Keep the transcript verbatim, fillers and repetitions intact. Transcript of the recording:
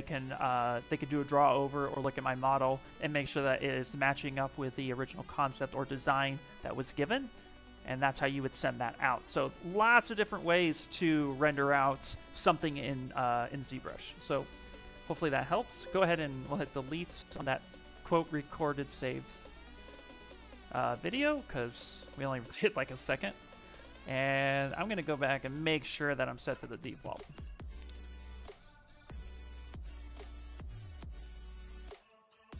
can uh, they can do a draw over or look at my model and make sure that it is matching up with the original concept or design that was given. And that's how you would send that out. So lots of different ways to render out something in uh, in ZBrush. So hopefully that helps. Go ahead and we'll hit delete on that quote recorded saved uh, video because we only hit like a second. And I'm going to go back and make sure that I'm set to the default.